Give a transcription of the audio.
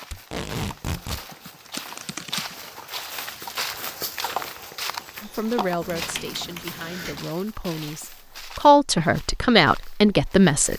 From the railroad station behind the roan ponies called to her to come out and get the message.